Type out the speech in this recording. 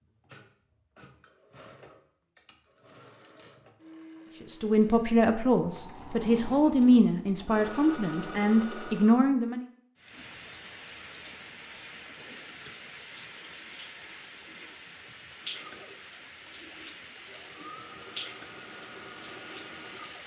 To win popular applause, but his whole demeanor inspired confidence and, ignoring the money.